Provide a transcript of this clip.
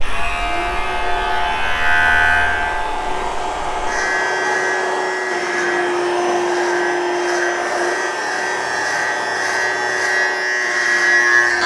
(no speech)